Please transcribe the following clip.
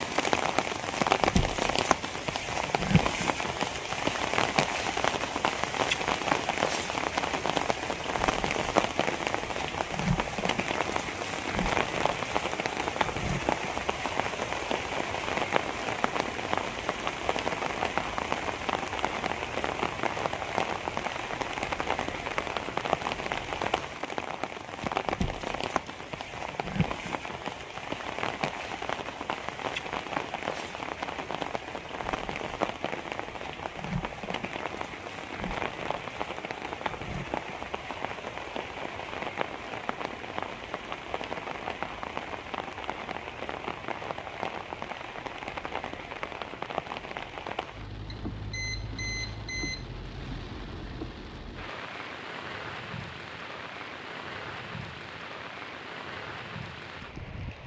(no speech)